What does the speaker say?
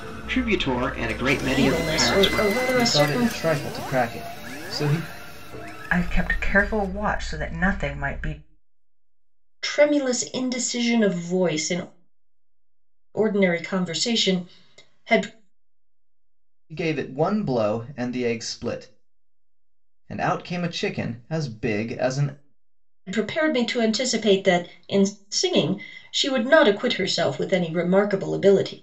Tributor and a great many of the pirates were... He thought it a trifle to crack it, so he... I kept careful watch so that nothing might be... Tremulous indecision of voice in ordinary conversation had... He gave it one blow, and the egg split. And out came a chicken as big as an... prepared me to anticipate that, in singing, she would not acquit herself with any remarkable ability.